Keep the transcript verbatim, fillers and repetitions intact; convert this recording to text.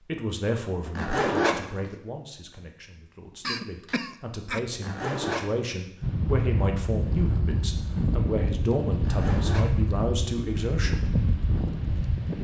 It was therefore of importance to break at once his connection with Lord Stinley, and to place him in a situation where he might form new habits, and where his dormant talents might be roused to exertion.